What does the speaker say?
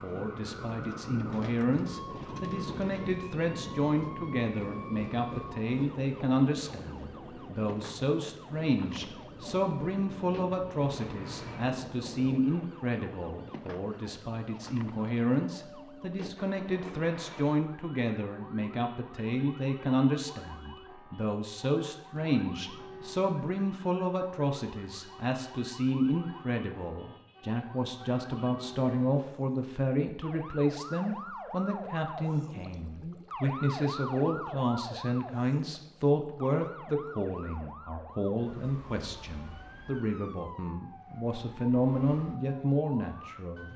For despite its incoherence, the disconnected threads joined together make up a tale they can understand, though so strange, so brimful of atrocities as to seem incredible. For despite its incoherence, the disconnected threads joined together make up a tale they can understand, though so strange, so brimful of atrocities as to seem incredible. Jack was just about starting off for the ferry to replace them when the captain came. Witnesses of all classes and kinds thought worth the calling are called and questioned. The river bottom was a phenomenon yet more natural.